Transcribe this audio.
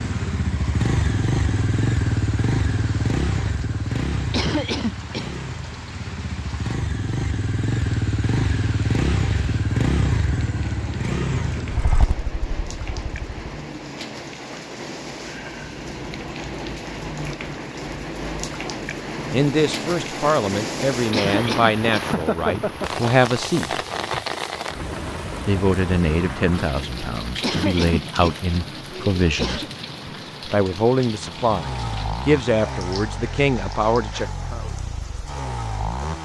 In this first Parliament, every man, by natural right, will have a seat. They voted an aid of £10,000 to be laid out in provisions. By withholding the supply, gives afterwards the king a power to check